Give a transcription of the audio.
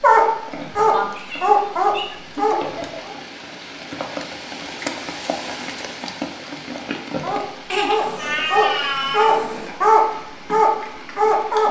Come on.